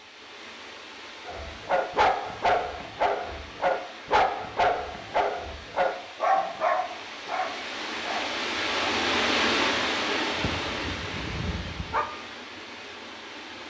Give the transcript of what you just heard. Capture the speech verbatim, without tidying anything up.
(no speech)